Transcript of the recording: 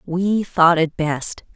We thought it best